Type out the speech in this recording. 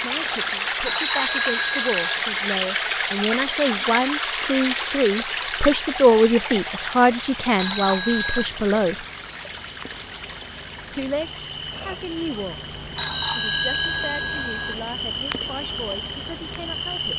Now, Kitty, put your back against the wall, said Lois, and when I say 1, 2, 3, push the door with your feet as hard as you can while we push below. 2 Legs, how can you walk? It is just as bad for you to laugh at his harsh voice because he cannot help it.